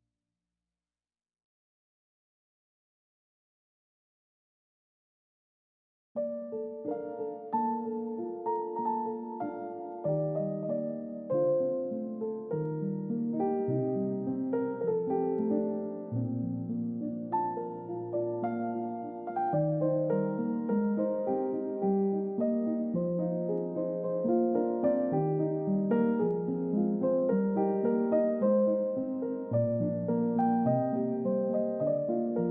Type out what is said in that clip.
(no speech)